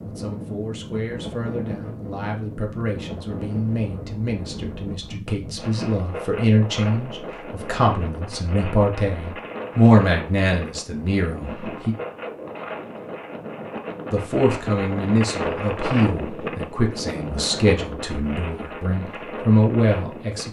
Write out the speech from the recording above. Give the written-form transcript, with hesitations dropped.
Some 4 squares further down, lively preparations were being made to minister to Mr. Catesby's love for interchange of compliments and repartee. More magnanimous than Nero, the forthcoming municipal upheaval that Quicksand was scheduled to endure from a well-executed